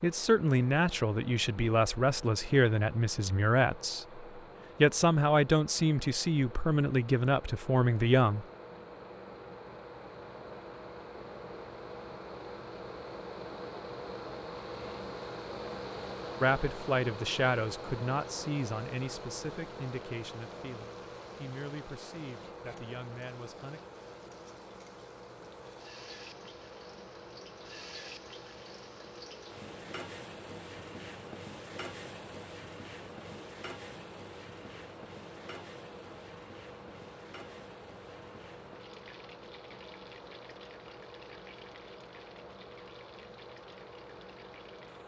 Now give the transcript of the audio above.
It's certainly natural that you should be less restless here than at Mrs. Muret's. Yet somehow I don't seem to see you permanently given up to forming the young. Rapid flight of the shadows could not seize on any specific indication of feeling. He merely perceived that the young man was